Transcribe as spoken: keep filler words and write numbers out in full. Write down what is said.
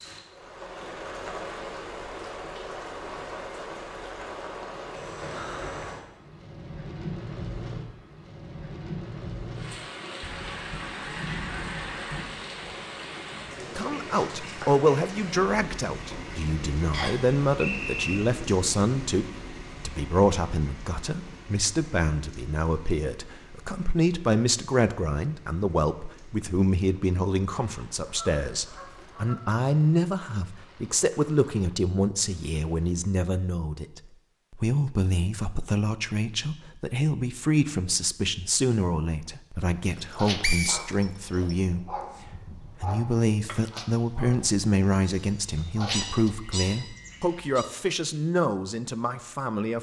Come out, or we'll have you dragged out. Do you deny, then, madam, that you left your son to... to be brought up in the gutter? Mister Bounderby now appeared, accompanied by Mister Gradgrind and the whelp, with whom he had been holding conference upstairs. And I never have, except with looking at him once a year when he's never knowed it. We all believe up at the lodge, Rachel, that he'll be freed from suspicion sooner or later, but I get hope and strength through you. And you believe that though appearances may rise against him, he'll be proved clear? Poke your officious nose into my family